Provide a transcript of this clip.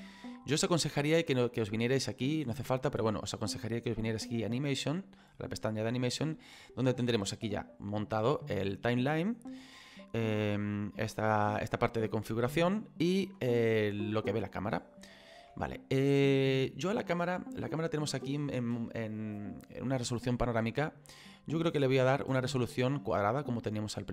Yo os aconsejaría que os vinierais aquí, no hace falta, pero bueno, os aconsejaría que os vinierais aquí a Animation, a la pestaña de Animation, donde tendremos aquí ya montado el timeline, esta parte de configuración y lo que ve la cámara. Vale, yo a la cámara tenemos aquí en una resolución panorámica. Yo creo que le voy a dar una resolución cuadrada como teníamos al principio.